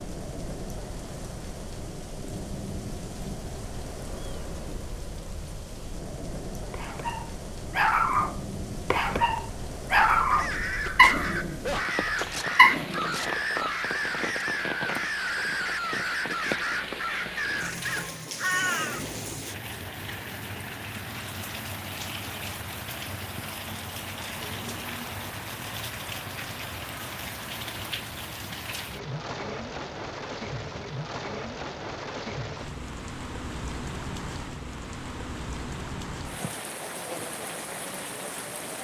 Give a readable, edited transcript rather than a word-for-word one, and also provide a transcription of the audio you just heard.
(no speech)